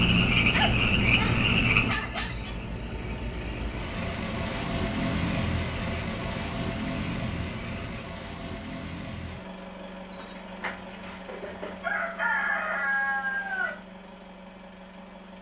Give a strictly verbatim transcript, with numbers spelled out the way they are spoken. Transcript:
(no speech)